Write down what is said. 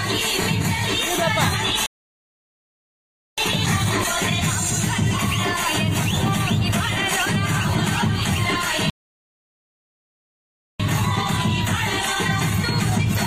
(no speech)